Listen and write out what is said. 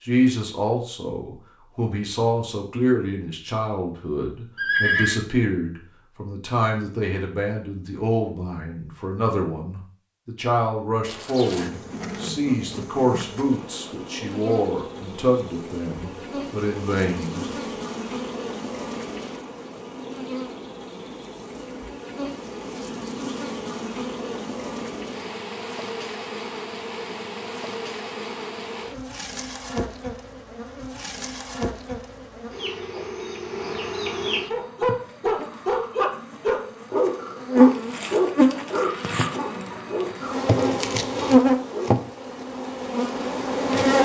Jesus also, whom he saw so clearly in his childhood, had disappeared from the time that they had abandoned the old mine for another one. The child rushed forward, seized the coarse boots which she wore and tugged at them, but in vain.